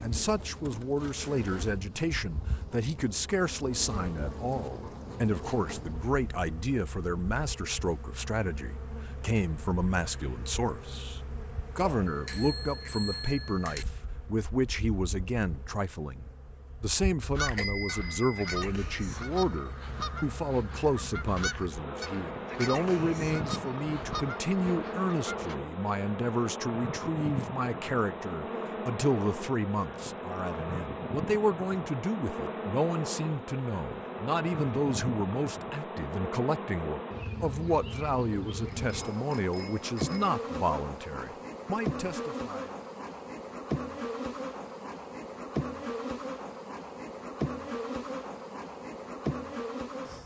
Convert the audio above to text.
and such was Warder Slater's agitation that he could scarcely sign at all. And of course, the great idea for their masterstroke of strategy came from a masculine source. Governor looked up from the paper knife with which he was again trifling. The same phenomena was observable in the chief warder, who followed close upon the prisoner's heels. It only remains for me to continue earnestly my endeavors to retrieve my character until the 3 months are at an end. What they were going to do with it, no one seemed to know, not even those who were most active in collecting work. Of what value is a testimonial which is not voluntary? Might testify.